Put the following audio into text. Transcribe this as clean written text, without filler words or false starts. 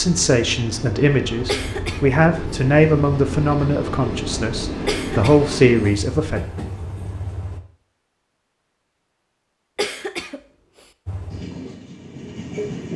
sensations and images, we have, to name among the phenomena of consciousness, the whole series of offences.